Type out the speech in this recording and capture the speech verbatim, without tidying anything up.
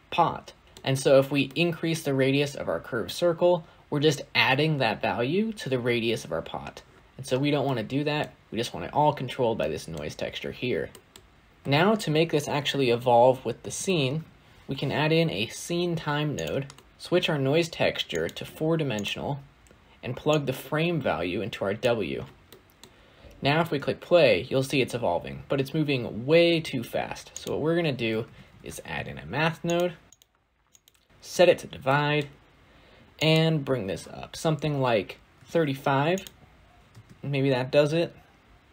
pot. And so if we increase the radius of our curved circle, we're just adding that value to the radius of our pot. And so we don't want to do that. We just want it all controlled by this noise texture here. Now to make this actually evolve with the scene, we can add in a scene time node, switch our noise texture to four dimensional, and plug the frame value into our W. Now if we click play, you'll see it's evolving, but it's moving way too fast. So what we're going to do is add in a math node, set it to divide, and bring this up. Something like thirty-five. Maybe that does it.